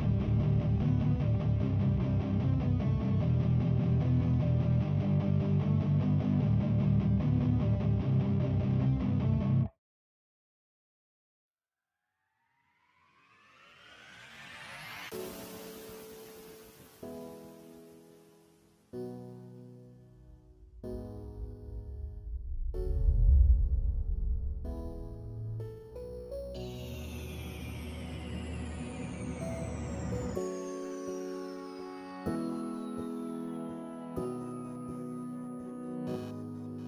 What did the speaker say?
(no speech)